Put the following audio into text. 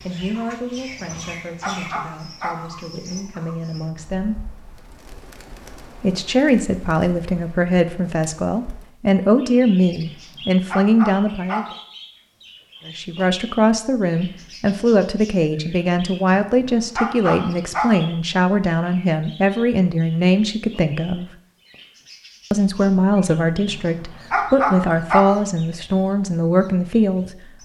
And here are the little friends I heard so much about, called Mr. Whitney coming in amongst them. "It's Cherry," said Polly, lifting up her head from Fesquel, and "oh dear me," and flinging down the pile. She rushed across the room and flew up to the cage and began to wildly gesticulate and explain and shower down on him every endearing name she could think of. 1,000 square miles of our district, what with our thaws and the storms and the work in the fields,